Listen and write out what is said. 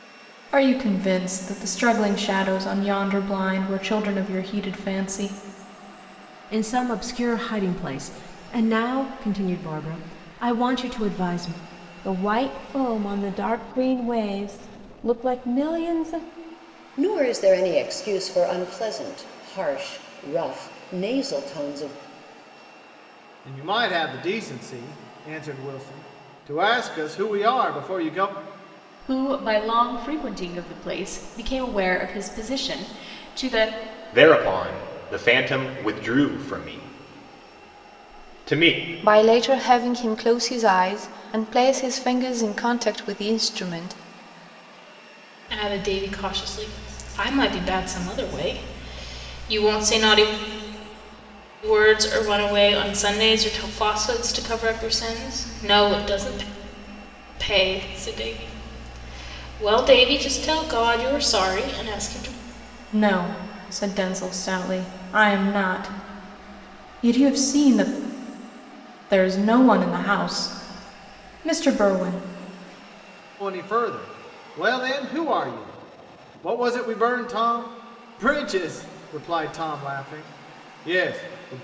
Are you convinced that the struggling shadows on yonder blind were children of your heated fancy? In some obscure hiding place. And now, continued Barbara, I want you to advise me. The white foam on the dark green waves look like millions of... Nor is there any excuse for unpleasant, harsh, rough, nasal tones of... And you might have the decency, answered Wilson, to ask us who we are before you go... Who, by long frequenting of the place, became aware of his position, to the... Thereupon, the phantom withdrew from me. To me. By later having him close his eyes and place his fingers in contact with the instrument. Added Davy cautiously. I might be back some other way. You won't say naughty words or run away on Sundays or tell falsehoods to cover up your sins? No, it doesn't pay, said Davy. Well, Davy, just tell God you are sorry and ask him to... No, said Denzil stoutly. I am not. Yet you have seen that there is no one in the house. Mr. Berwin. Go any further. Well then, who are you? What was it we burned, Tom? Bridges, replied Tom, laughing. Yes,